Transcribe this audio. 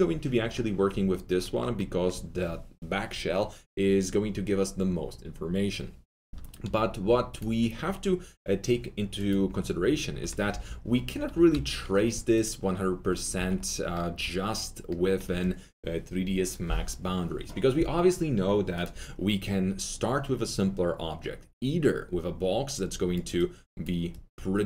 going to be actually working with this one because the back shell is going to give us the most information. But what we have to take into consideration is that we cannot really trace this 100% just within 3ds Max boundaries, because we obviously know that we can start with a simpler object, either with a box that's going to be pretty